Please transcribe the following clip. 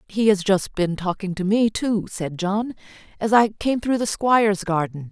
"He has just been talking to me, too," said John, "as I came through the squire's garden."